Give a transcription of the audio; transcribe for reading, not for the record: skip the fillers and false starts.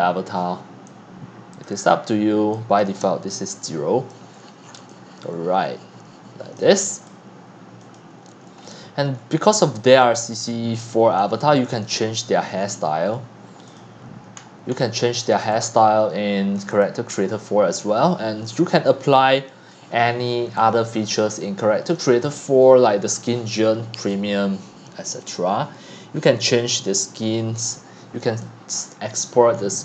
avatar. It is up to you. By default, this is 0. Alright, like this. And because of their CC4 avatar, you can change their hairstyle. You can change their hairstyle in Character Creator 4 as well, and you can apply any other features in Character Creator 4 like the skin joint, premium, etc. You can change the skins, you can export the